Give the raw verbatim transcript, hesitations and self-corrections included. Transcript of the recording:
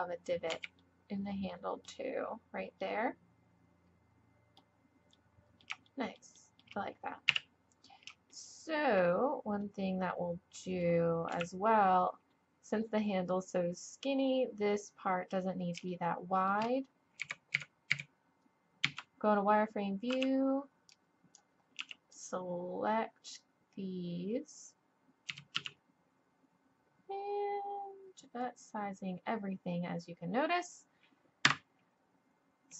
of a divot in the handle too, right there. Nice, I like that. So one thing that we'll do as well, since the handle's so skinny, this part doesn't need to be that wide. Go to wireframe view, select these, and that's sizing everything, as you can notice.